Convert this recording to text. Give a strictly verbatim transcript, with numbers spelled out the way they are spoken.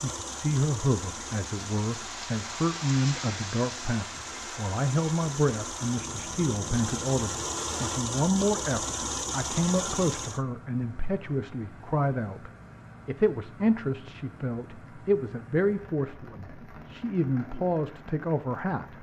see her hover, as it were, at her end of the dark passage. While I held my breath and Mister Steele panted audibly, making one more effort, I came up close to her and impetuously cried out. If it was interest she felt, it was a very forced one. She even paused to take off her hat,